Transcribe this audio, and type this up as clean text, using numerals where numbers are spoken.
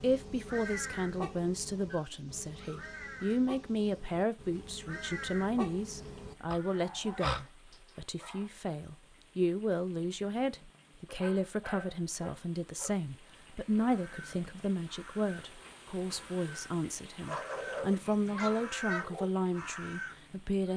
"If before this candle burns to the bottom," said he, "you make me a pair of boots reaching to my knees, I will let you go. But if you fail, you will lose your head." The Caliph recovered himself and did the same, but neither could think of the magic word. A hoarse voice answered him, and from the hollow trunk of a lime tree appeared